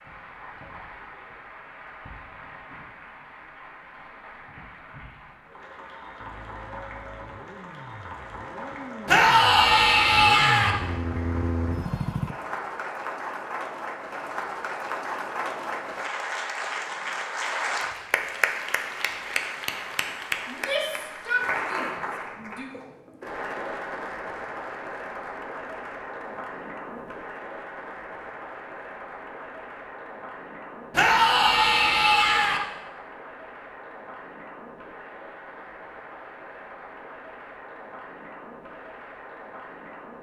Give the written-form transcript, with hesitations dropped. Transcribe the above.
(no speech)